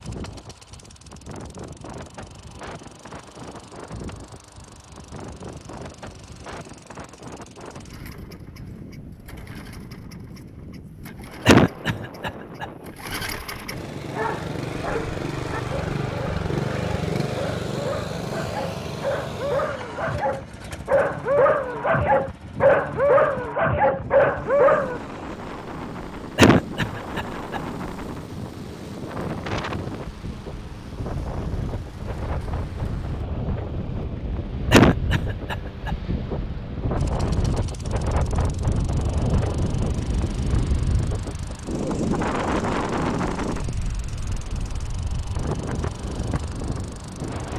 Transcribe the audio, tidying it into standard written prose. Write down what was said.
(no speech)